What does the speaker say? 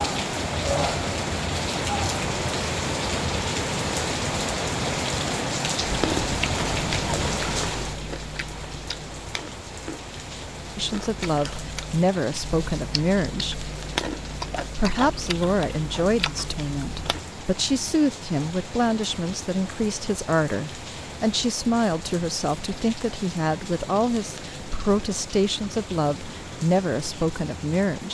Of love, never a spoken of marriage. Perhaps Laura enjoyed his torment, but she soothed him with blandishments that increased his ardor, and she smiled to herself to think that he had, with all his protestations of love, never a spoken of marriage.